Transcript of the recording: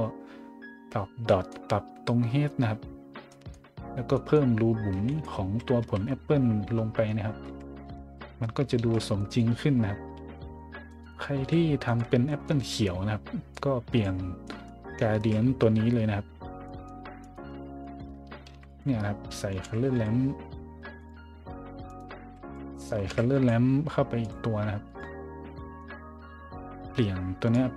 ปรับดอทปรับตรงเฮดนะครับแล้วก็เพิ่มรูบุ๋มของตัวผลแอปเปิลลงไปนะครับมันก็จะดูสมจริงขึ้นนะครับใครที่ทำเป็นแอปเปิลเขียวนะครับก็เปลี่ยนGradientตัวนี้เลยนะครับเนี่ยครับใส่ Color Lamp เข้าไปอีกตัวนะครับเปลี่ยนตัวนี้